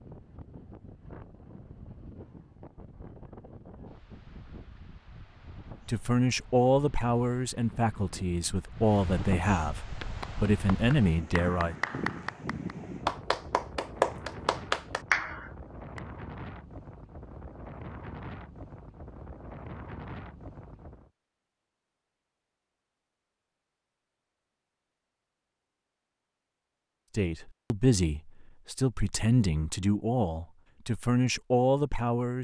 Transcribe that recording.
To furnish all the powers and faculties with all that they have. But if an enemy dare I... state, busy, still pretending to do all, to furnish all the powers